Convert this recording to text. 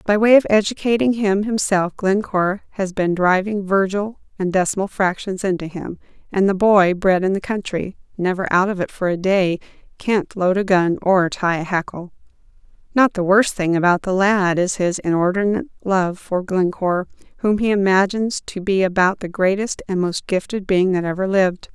By way of educating him himself, Glencore has been driving Virgil and decimal fractions into him, and the boy, bred in the country, never out of it for a day, can't load a gun or tie a hackle. Not the worst thing about the lad is his inordinate love for Glencore, whom he imagines to be about the greatest and most gifted being that ever lived.